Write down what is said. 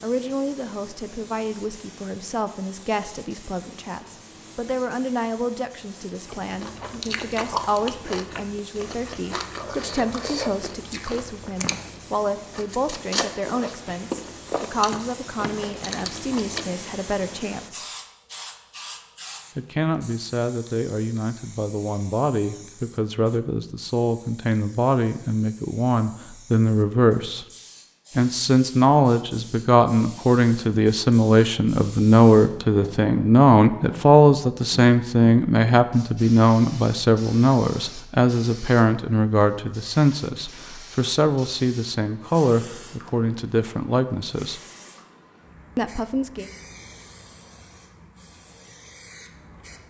Originally, the host had provided whiskey for himself and his guests at these pleasant chats, but there were undeniable objections to this plan, because the guest always proved unusually thirsty, which tempted his host to keep pace with him, while if they both drank at their own expense, the causes of economy and abstemiousness had a better chance. It cannot be said that they are united by the one body, because rather does the soul contain the body and make it one than the reverse. And since knowledge is begotten according to the assimilation of the knower to the thing known, it follows that the same thing may happen to be known by several knowers, as is apparent in regard to the senses, for several see the same color according to different likenesses. That Puffin's game.